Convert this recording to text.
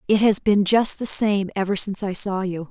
It has been just the same ever since I saw you.